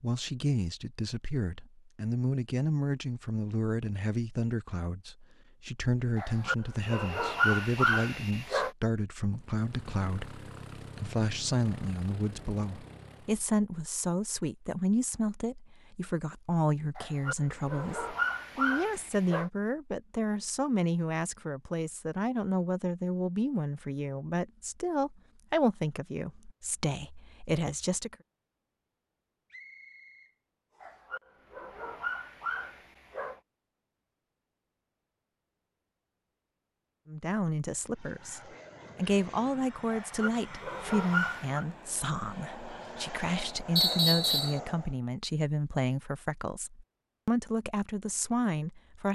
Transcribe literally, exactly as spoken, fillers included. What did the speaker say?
While she gazed, it disappeared, and the moon again emerging from the lurid and heavy thunderclouds, she turned her attention to the heavens, where the vivid lightnings darted from cloud to cloud and flashed silently on the woods below. Its scent was so sweet that when you smelt it, you forgot all your cares and troubles. Yes, said the Emperor, but there are so many who ask for a place that I don't know whether there will be one for you, but still, I will think of you. Stay, it has just occurred. Down into slippers, and gave all thy chords to light, freedom, and song. She crashed into the notes of the accompaniment she had been playing for Freckles. I want to look after the swine, for